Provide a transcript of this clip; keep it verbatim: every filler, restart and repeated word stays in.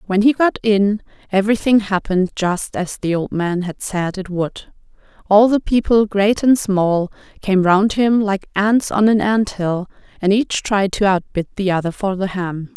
When he got in, everything happened just as the old man had said it would. All the people, great and small, came round him like ants on an anthill, and each tried to outbid the other for the ham.